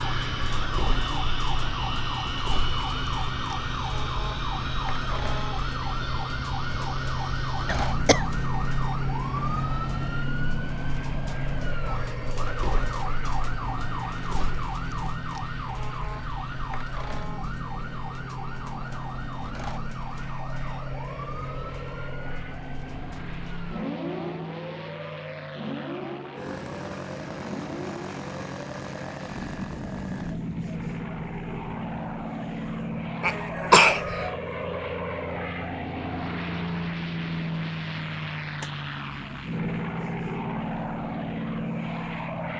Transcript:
(no speech)